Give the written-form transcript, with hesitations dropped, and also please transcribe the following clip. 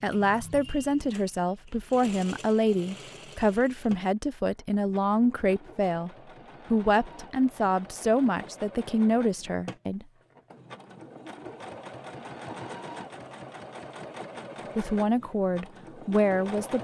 At last there presented herself before him a lady, covered from head to foot in a long crape veil, who wept and sobbed so much that the king noticed her. With one accord, where was the